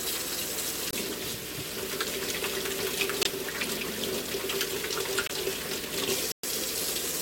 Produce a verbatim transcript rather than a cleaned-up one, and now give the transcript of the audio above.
(no speech)